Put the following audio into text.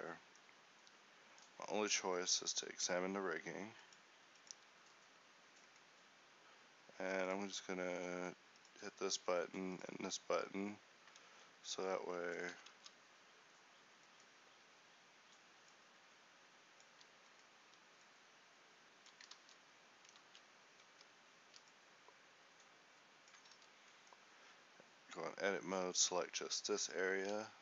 My only choice is to examine the rigging. And I'm just going to hit this button and this button, so that way go on edit mode, select just this area,